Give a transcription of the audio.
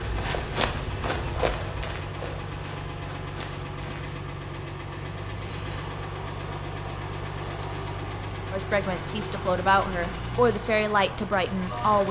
Or as fragrance ceased to float about her, or the fairy light to brighten all